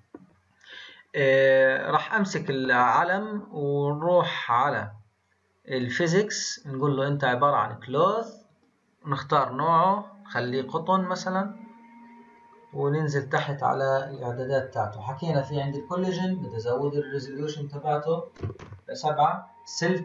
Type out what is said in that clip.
راح امسك العلم ونروح على الفيزيكس، نقول له انت عبارة عن كلوث، نختار نوعه نخليه قطن مثلا، وننزل تحت على الاعدادات بتاعته. حكينا في عند الكولاجين بدي ازود الريزوليوشن تبعته ل7 سلك